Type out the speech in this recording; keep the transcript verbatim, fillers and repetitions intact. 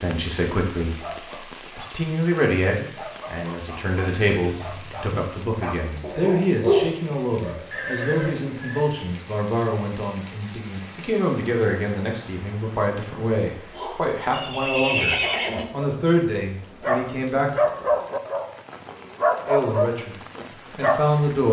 Then she said quickly, "Is tea nearly ready, Ed?" And as he turned to the table, took up the book again. "There he is, shaking all over, as though he is in convulsions," Varvara went on indignantly. "We came home together again the next evening, but by a different way. Quite half a mile longer. On the third day, when he came back, ill and wretched, and found the door